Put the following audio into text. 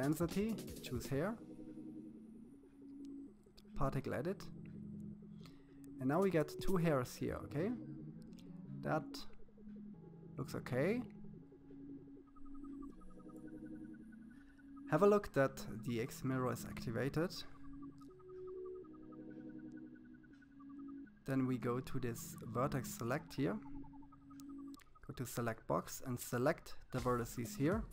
Density, choose hair, particle edit, and now we get 2 hairs here, okay? That looks okay. Have a look that the X mirror is activated. Then we go to this vertex select here. Go to select box and select the vertices here.